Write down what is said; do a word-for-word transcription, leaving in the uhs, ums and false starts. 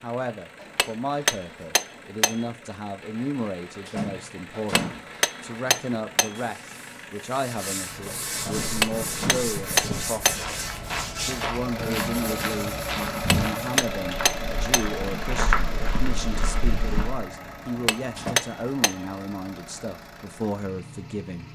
However, for my purpose, it is enough to have enumerated the most important. To reckon up the rest, which I have omitted, would be more curious than profitable. Should one who is inwardly a Mohammedan, a Jew, or a Christian get permission to speak what he writes, he will yet utter only now reminded stuff before her of forgiving.